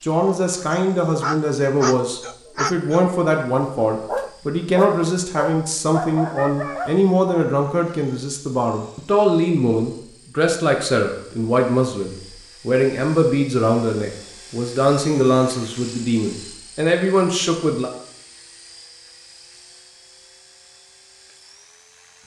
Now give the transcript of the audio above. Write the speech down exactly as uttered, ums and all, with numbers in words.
John is as kind a husband as ever was, if it weren't for that one fault. But he cannot resist having something on any more than a drunkard can resist the bottle. A tall, lean woman, dressed like Sarah in white muslin, wearing amber beads around her neck, was dancing the lances with the demon, and everyone shook with laughter.